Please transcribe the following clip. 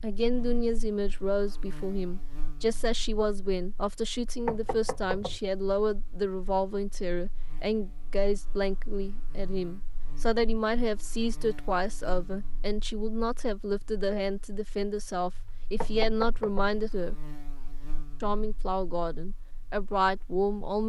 Again Dunya's image rose before him, just as she was when, after shooting the first time, she had lowered the revolver in terror and gazed blankly at him, so that he might have seized her twice over, and she would not have lifted her hand to defend herself if he had not reminded her. Charming flower garden, a bright, warm, almost